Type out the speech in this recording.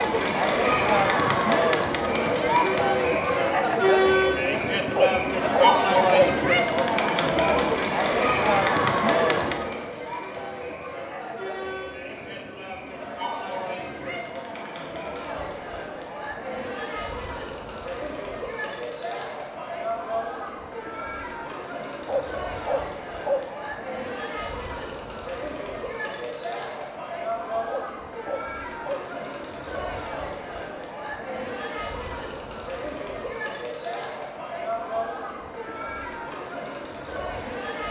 (no speech)